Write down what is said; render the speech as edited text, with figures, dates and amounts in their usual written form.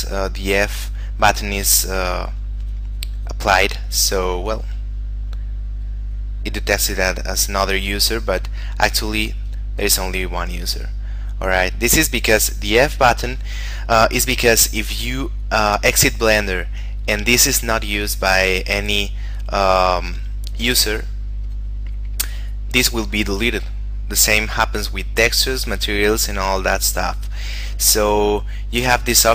the F button is applied, so well, it detects it as another user, but actually there is only one user. Alright, this is because the F button is because if you exit Blender and this is not used by any user, this will be deleted. The same happens with textures, materials, and all that stuff. So you have this option